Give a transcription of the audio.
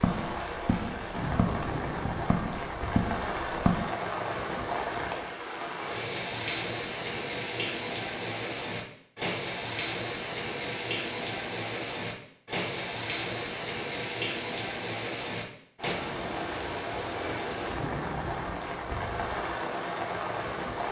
(no speech)